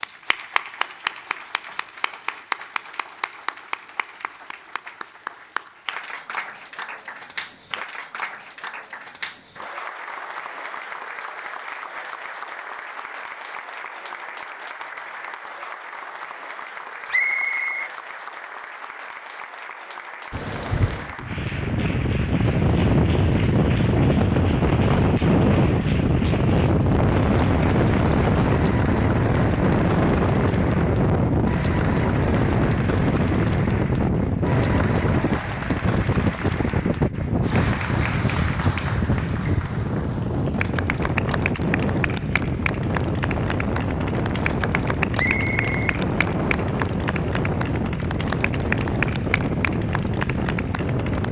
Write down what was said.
(no speech)